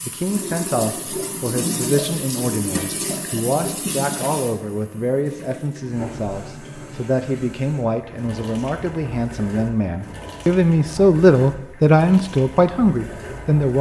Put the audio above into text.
The king sent off for his physician in ordinary, who washed Jack all over with various essences and salves, so that he became white and was a remarkably handsome young man. "Given me so little that I am still quite hungry." Then the